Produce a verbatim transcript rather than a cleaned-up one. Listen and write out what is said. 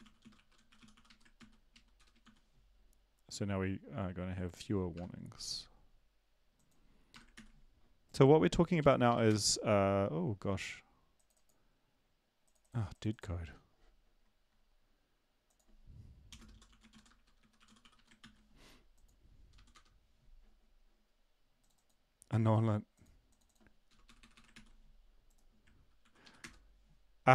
So now we are going to have fewer warnings. So what we're talking about now is, uh, oh gosh. Ah, oh, did code. A non